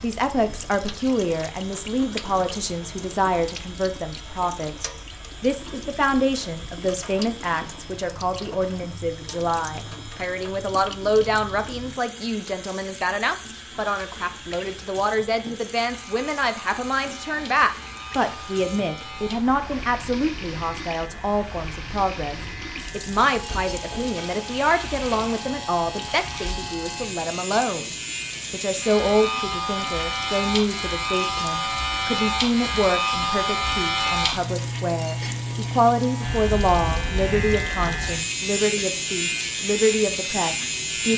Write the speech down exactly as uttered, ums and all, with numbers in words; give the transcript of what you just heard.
These epochs are peculiar and mislead the politicians who desire to convert them to profit. This is the foundation of those famous acts which are called the Ordinances of July. Pirating with a lot of low-down ruffians like you, gentlemen, is bad enough, but on a craft loaded to the water's edge with advanced women, I've half a mind to turn back. But, we admit, it had not been absolutely hostile to all forms of progress. It's my private opinion that if we are to get along with them at all, the best thing to do is to let them alone. Which are so old to the thinker, so new to the statesman, could be seen at work in perfect peace on the public square. Equality before the law, liberty of conscience, liberty of speech, liberty of the press,